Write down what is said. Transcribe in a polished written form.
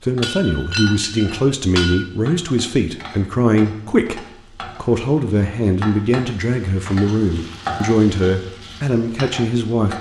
Sir Nathaniel, who was sitting close to Mimi, rose to his feet and, crying, "Quick!" caught hold of her hand and began to drag her from the room. Joined her, Adam, catching his wife